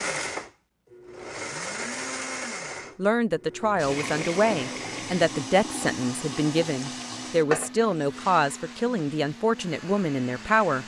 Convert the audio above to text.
learned that the trial was underway and that the death sentence had been given. There was still no cause for killing the unfortunate woman in their power,